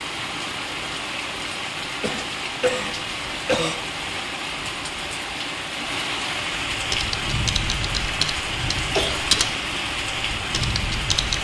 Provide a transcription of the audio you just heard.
(no speech)